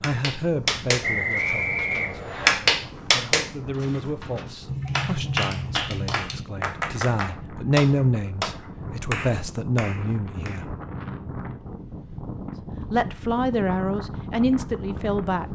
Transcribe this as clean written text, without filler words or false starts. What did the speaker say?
I had heard vaguely of your troubles, Giles, but hoped that the rumours were false." "Hush, Giles!" the lady exclaimed. "'Tis I. But name no names. It were best that none knew me here." Let fly their arrows, and instantly fell back.